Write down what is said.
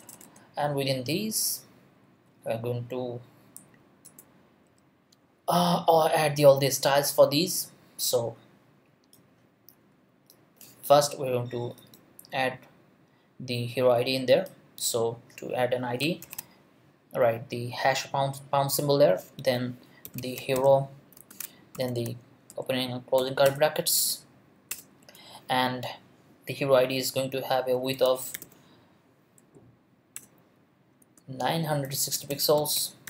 and within these we are going to add all these styles for these. So first we're going to add the hero ID in there. So to add an ID, write the hash pound symbol there, then the hero, then the opening and closing curly brackets, and the hero ID is going to have a width of 960 pixels,